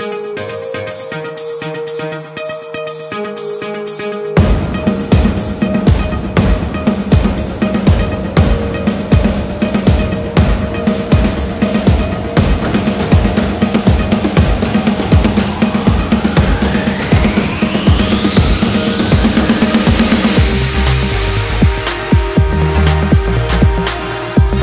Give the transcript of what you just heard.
(no speech)